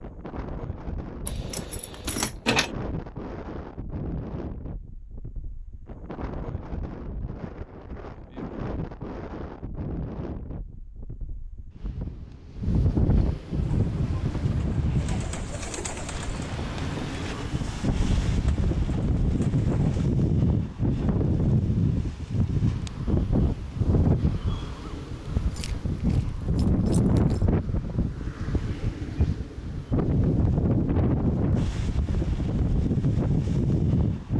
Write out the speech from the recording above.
(no speech)